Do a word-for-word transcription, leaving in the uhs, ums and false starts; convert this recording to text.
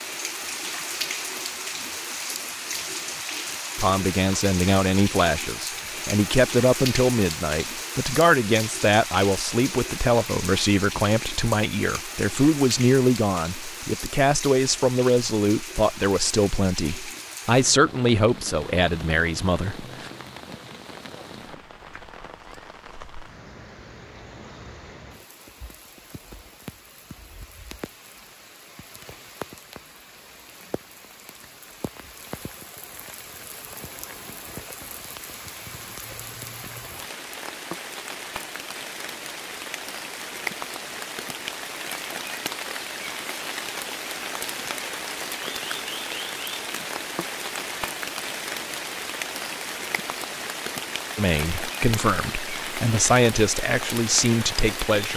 Pom began sending out any flashes, and he kept it up until midnight. But to guard against that, I will sleep with the telephone receiver clamped to my ear. Their food was nearly gone, yet the castaways from the Resolute thought there was still plenty. I certainly hope so, added Mary's mother. Confirmed, and the scientist actually seemed to take pleasure